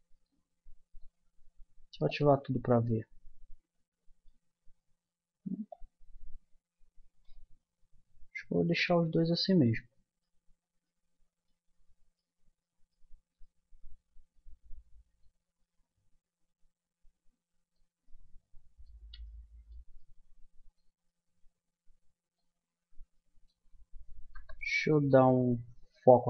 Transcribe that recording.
Deixa eu ativar tudo para ver. Acho que vou deixar os dois assim mesmo. Deixa eu dar um foco